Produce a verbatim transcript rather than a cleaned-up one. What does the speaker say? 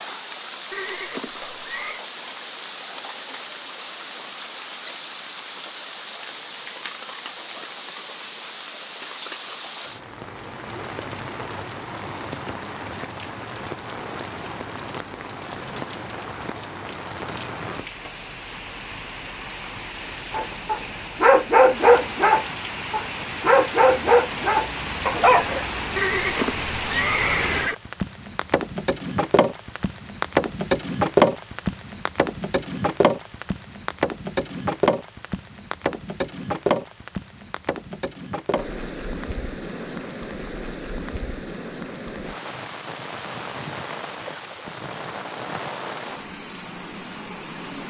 (no speech)